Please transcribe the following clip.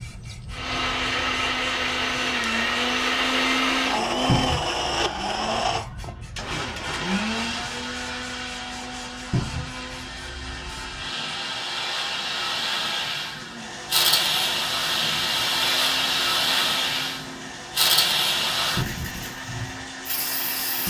(no speech)